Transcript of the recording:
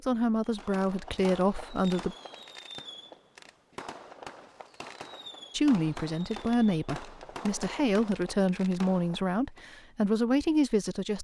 on her mother's brow had cleared off under the opportunely presented by a neighbour. Mr. Hale had returned from his morning's round, and was awaiting his visitor just